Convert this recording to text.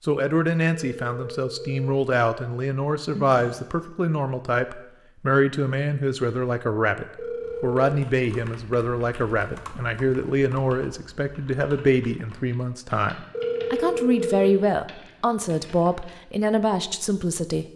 So Edward and Nancy found themselves steamrolled out, and Leonora survives, the perfectly normal type, married to a man who is rather like a rabbit. For Rodney Bayham is rather like a rabbit, and I hear that Leonora is expected to have a baby in 3 months' time. I can't read very well, answered Bob in unabashed simplicity.